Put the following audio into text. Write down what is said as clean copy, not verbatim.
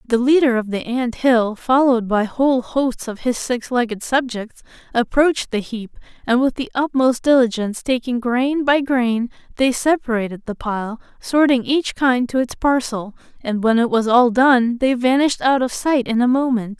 The leader of the ant hill, followed by whole hosts of his 6-legged subjects, approached the heap, and with the utmost diligence, taking grain by grain, they separated the pile, sorting each kind to its parcel, and when it was all done, they vanished out of sight in a moment.